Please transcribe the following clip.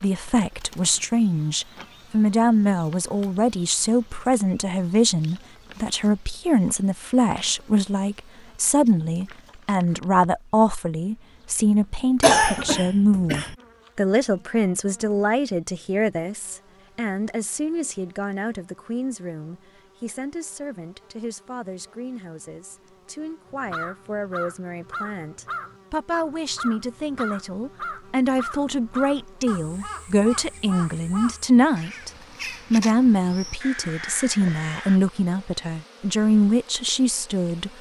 The effect was strange, for Madame Mère was already so present to her vision that her appearance in the flesh was like, suddenly, and rather awfully, seeing a painted picture move. The little prince was delighted to hear this, and as soon as he had gone out of the queen's room, he sent his servant to his father's greenhouses to inquire for a rosemary plant. Papa wished me to think a little, and I've thought a great deal. Go to England tonight? Madame Mère repeated, sitting there and looking up at her, during which she stood